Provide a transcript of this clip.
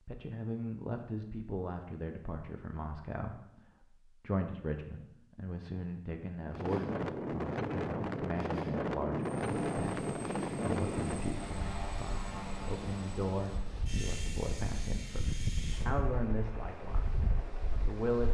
Petya, having left his people after their departure from Moscow, joined his regiment, and was soon taken as warden commanding a large opening the door, he let the boy pass in first. How learn this likewise? The will